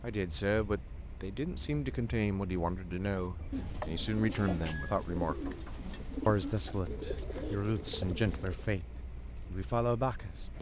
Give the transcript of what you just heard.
I did, sir, but they didn't seem to contain what he wanted to know, and he soon returned them without remark. War is desolate, your roots in gentler fate. We follow Bacchus.